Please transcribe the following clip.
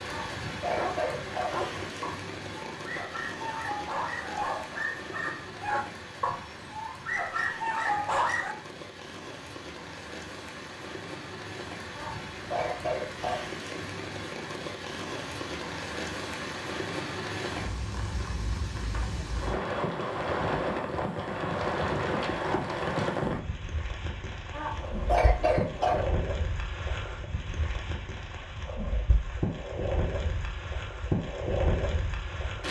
(no speech)